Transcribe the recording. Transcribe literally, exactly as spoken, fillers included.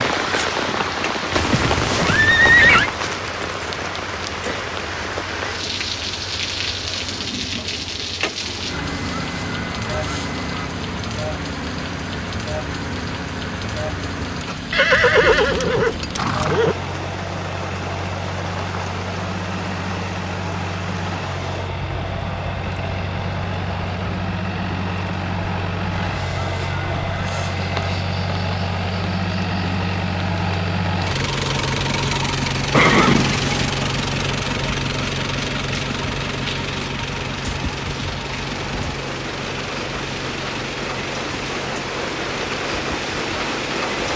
(no speech)